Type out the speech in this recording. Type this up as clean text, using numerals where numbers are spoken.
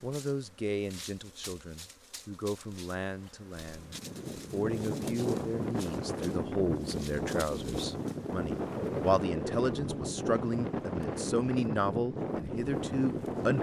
One of those gay and gentle children who go from land to land, fording a few of their knees through the holes in their trousers. Money. While the intelligence was struggling amid so many novel and hitherto